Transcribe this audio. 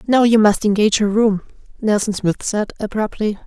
"Now you must engage her room," Nelson Smith said abruptly.